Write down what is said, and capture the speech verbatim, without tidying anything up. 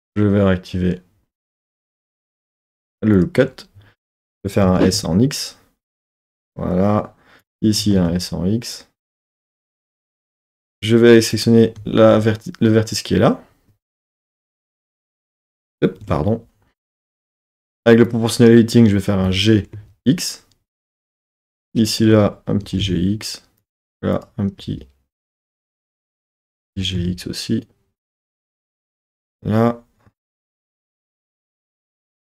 Je vais réactiver le cut. Je vais faire un S en X. Voilà. Ici, un S en X. Je vais sélectionner la verti le vertice qui est là. Hop, pardon. Avec le proportional editing, je vais faire un G X. Ici, là, un petit G X. Là, un petit G X aussi. Là.